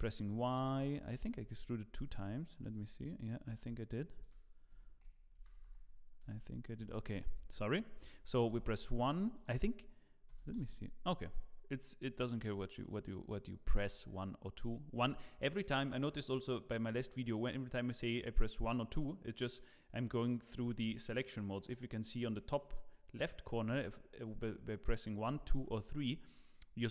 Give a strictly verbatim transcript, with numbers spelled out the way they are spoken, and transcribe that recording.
pressing Y. I think I extruded two times. Let me see. Yeah, I think I did. I think I did. Okay, sorry. So we press one. I think. Let me see. Okay, it's it doesn't care what you what you what you press, one or two. One every time. I noticed also by my last video, when every time I say I press one or two, it's just I'm going through the selection modes. If you can see on the top left corner, if, uh, by, by pressing one, two, or three, your